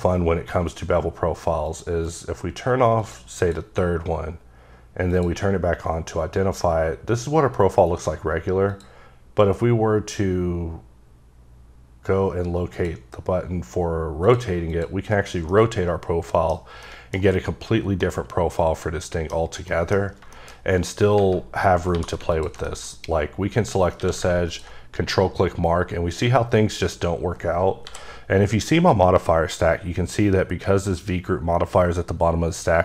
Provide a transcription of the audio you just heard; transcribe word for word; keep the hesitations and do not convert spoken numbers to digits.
fun when it comes to bevel profiles is if we turn off, say, the third one, and then we turn it back on to identify it, this is what a profile looks like regular. But if we were to go and locate the button for rotating it, we can actually rotate our profile and get a completely different profile for this thing altogether, and still have room to play with this. Like, we can select this edge, control click mark, and we see how things just don't work out. And if you see my modifier stack, you can see that because this V group modifier is at the bottom of the stack,